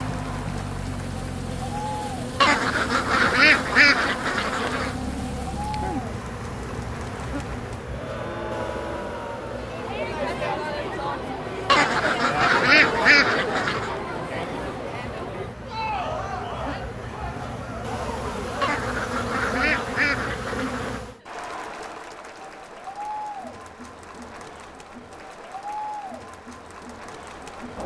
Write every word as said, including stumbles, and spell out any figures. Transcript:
(no speech)